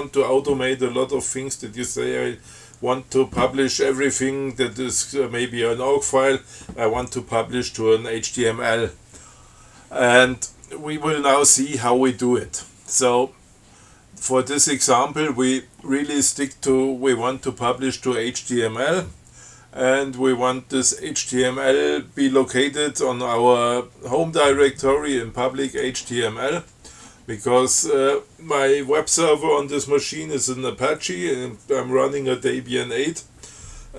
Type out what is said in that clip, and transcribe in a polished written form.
want to automate a lot of things that you say. I want to publish everything that is maybe an OGG file. I want to publish to an HTML. And we will now see how we do it. So for this example, we really we want to publish to HTML, and we want this HTML be located on our home directory in public HTML, because my web server on this machine is in Apache and I'm running a Debian 8,